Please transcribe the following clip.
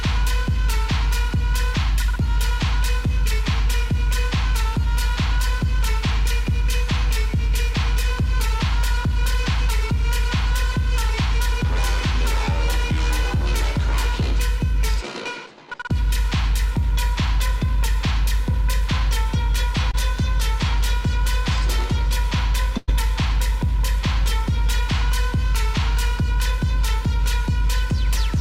(no speech)